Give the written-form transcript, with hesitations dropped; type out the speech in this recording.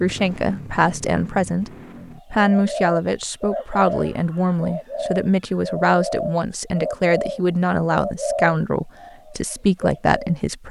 Grushenka, past and present, Pan Mushyalovich spoke proudly and warmly, so that Mitya was roused at once and declared that he would not allow the scoundrel to speak like that in his presence.